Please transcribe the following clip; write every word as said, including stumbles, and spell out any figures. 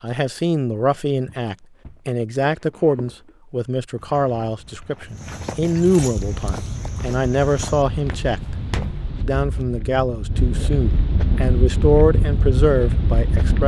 I have seen the ruffian act in exact accordance with Mister Carlyle's description innumerable times, and I never saw him checked down from the gallows too soon, and restored and preserved by express